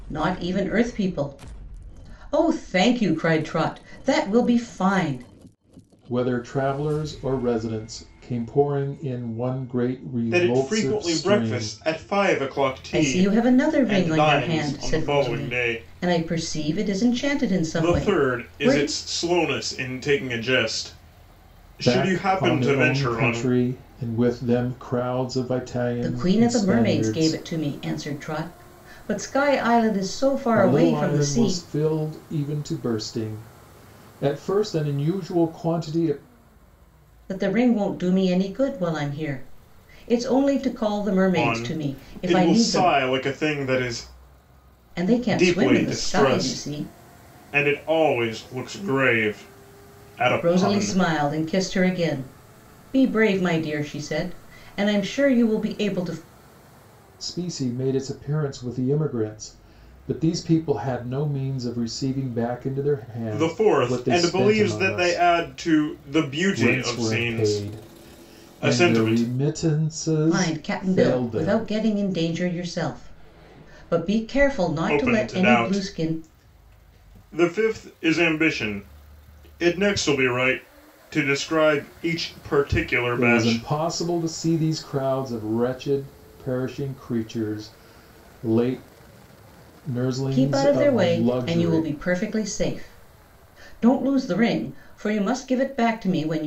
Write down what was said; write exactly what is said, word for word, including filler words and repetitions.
Not even Earth people. Oh, thank you, cried Trot. That will be fine. Whether travelers or residents came pouring in one great revulsive They did frequently stream. breakfast at five o'clock tea. I see you have another ring on your hand, on said Rosalie, and I perceive it is enchanted in some the way. The third is Where... its slowness in taking a jest. Back Should you happen to venture country, on... and with them crowds of Italians. The Queen of the Mermaids gave it to me, answered Trot. But Sky Island is so far away from the sea. The was filled even to bursting. At first an unusual quantity of... But the ring won't do me any good while I'm here. It's only to call the mermaids on. to me if it I need them. It will sigh like a thing that is And they can't swim in the sky, you see. And it always looks grave. At a Rosalie pond. smiled and kissed her again. Be brave, my dear, she said, and I'm sure you will be able to... Specie made its appearance with the immigrants, but these people had no means of receiving back into their hands the fourth, and believes that us. they add to the beauty Rents of scenes. Paid, a and sentiment. The remittances Mind, Captain Bill, them. without getting in danger yourself. But be careful not Open to let to any doubt. blueskin... The fifth is ambition. It next will be right to describe each particular batch. It is impossible to see these crowds of wretched, perishing creatures, late nurslings Keep out of their of way, luxury. and you will be perfectly safe. Don't lose the ring, for you must give it back to me when you